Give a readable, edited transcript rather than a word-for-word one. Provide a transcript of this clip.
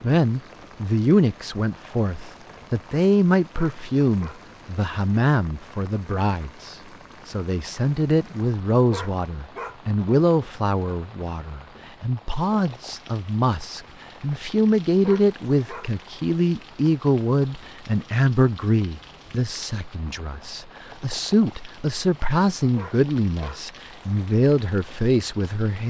Then the eunuchs went forth, that they might perfume the hammam for the brides. So they scented it with rose water, and willow flower water, and pods of musk, and fumigated it with kakili eaglewood and ambergris. The second dress, a suit of surpassing goodliness, and veiled her face with her hair.